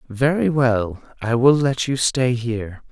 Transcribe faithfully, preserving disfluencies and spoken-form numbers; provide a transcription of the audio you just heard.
Very well, I will let you stay here.